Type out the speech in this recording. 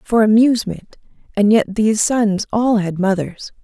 for amusement, and yet these sons all had mothers.